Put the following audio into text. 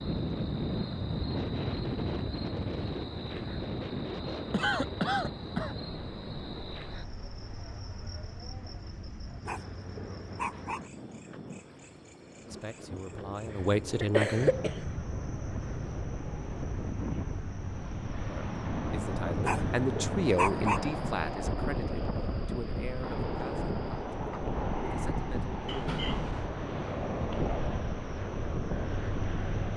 Expects your reply and awaits it in agony. Is the title, and the trio in D flat is accredited to an air of sentimental.